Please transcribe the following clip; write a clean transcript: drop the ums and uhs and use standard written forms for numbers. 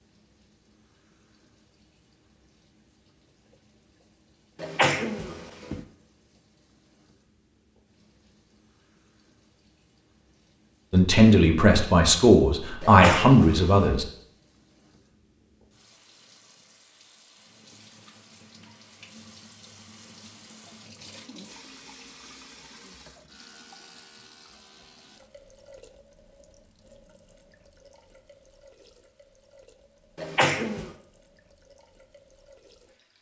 And tenderly pressed by scores, aye, hundreds of others.